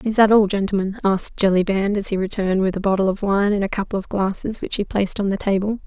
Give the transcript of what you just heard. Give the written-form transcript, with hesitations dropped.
"Is that all, gentlemen?" asked Jellyband as he returned with a bottle of wine and a couple of glasses which he placed on the table.